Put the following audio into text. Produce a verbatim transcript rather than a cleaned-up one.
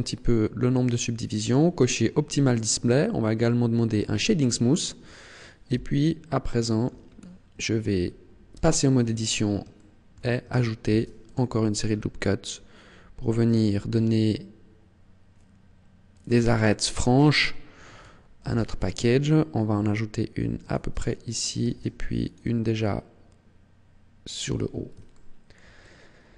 un petit peu le nombre de subdivisions, cocher Optimal Display. On va également demander un Shading Smooth. Et puis, à présent, je vais passer au mode édition et ajouter encore une série de loop cuts pour venir donner des arêtes franches à notre package. On va en ajouter une à peu près ici et puis une déjà sur le haut.